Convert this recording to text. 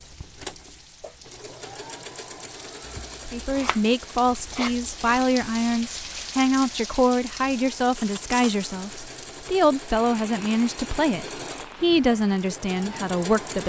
Papers, make false keys, file your irons, hang out your cord, hide yourself and disguise yourself. The old fellow hasn't managed to play it. He doesn't understand how to work the